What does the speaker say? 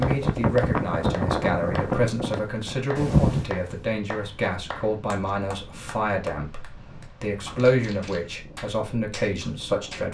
Immediately recognised in this gallery the presence of a considerable quantity of the dangerous gas called by miners fire damp, the explosion of which has often occasioned such dreadful